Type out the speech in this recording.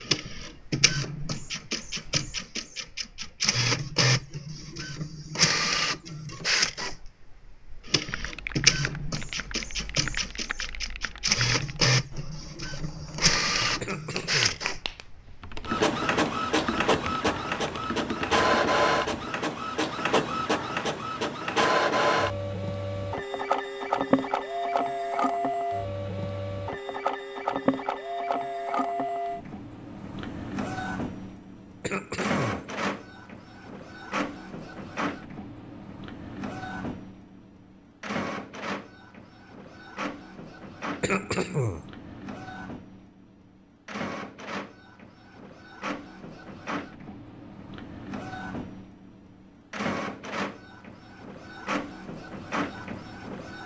(no speech)